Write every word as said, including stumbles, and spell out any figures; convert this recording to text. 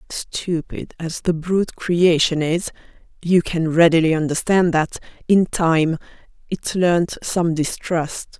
Stupid as the brute creation is, you can readily understand that, in time, it learned some distrust.